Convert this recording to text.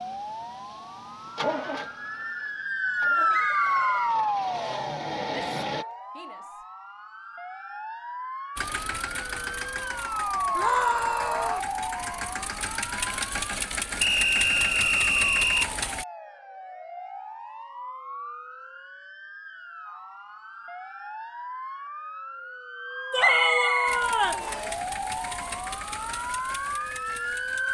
Penis.